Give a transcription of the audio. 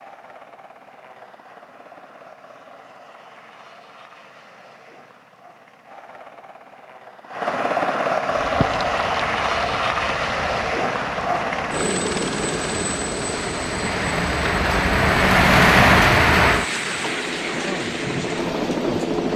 (no speech)